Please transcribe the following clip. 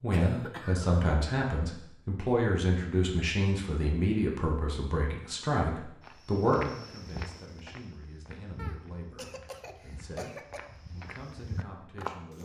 When, as sometimes happens, employers introduce machines for the immediate purpose of breaking strike, the worker is convinced that machinery is the enemy of labor. Instead, he comes into competition with